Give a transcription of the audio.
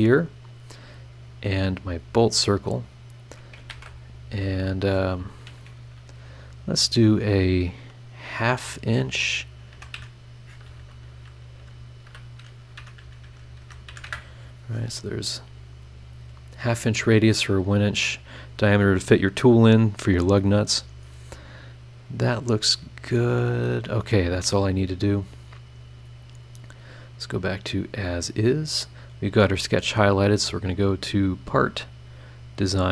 here, and my bolt circle, and let's do a 1/2 inch Alright, so there's 1/2 inch radius or a 1 inch diameter to fit your tool in for your lug nuts. That looks good. Okay, that's all I need to do. Let's go back to as is. We've got our sketch highlighted, so we're going to go to Part, Design.